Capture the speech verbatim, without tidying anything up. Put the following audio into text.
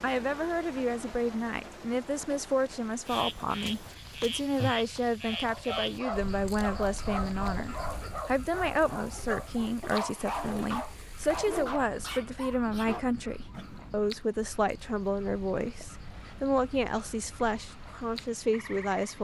I have ever heard of you as a brave knight, and if this misfortune must fall upon me, but sooner that I should have been captured by you than by one of less fame and honor. I have done my utmost, Sir King, Ursi said firmly, such as it was, for the freedom of my country. Rose with a slight tremble in her voice, then looking at Elsie's flesh, conscious face with eyes full